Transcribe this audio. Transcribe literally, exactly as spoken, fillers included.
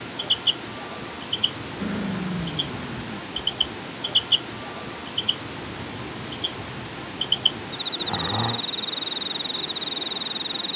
(no speech)